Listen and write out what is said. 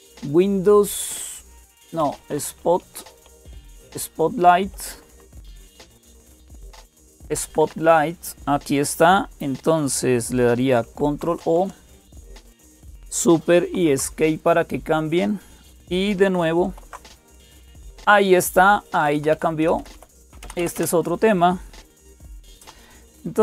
Windows, no, Spotlight, aquí está. Entonces le daría Control O, Super y Escape para que cambien. Y de nuevo, ahí está, ahí ya cambió. Este es otro tema.